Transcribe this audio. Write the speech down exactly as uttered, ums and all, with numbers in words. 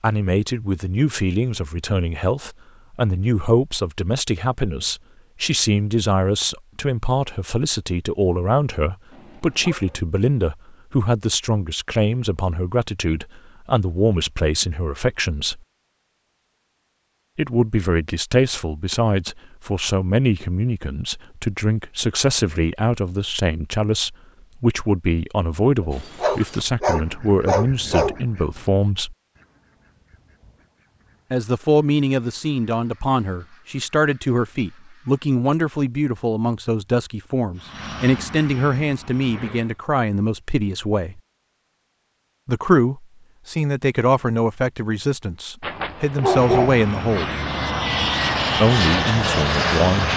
Animated with the new feelings of returning health and the new hopes of domestic happiness, she seemed desirous to impart her felicity to all around her, but chiefly to Belinda, who had the strongest claims upon her gratitude and the warmest place in her affections. It would be very distasteful, besides, for so many communicants to drink successively out of the same chalice, which would be unavoidable if the sacrament were administered in both forms. As the full meaning of the scene dawned upon her, she started to her feet, looking wonderfully beautiful amongst those dusky forms, and extending her hands to me, began to cry in the most piteous way. The crew, seeing that they could offer no effective resistance, hid themselves away in the hold. Only in the form of one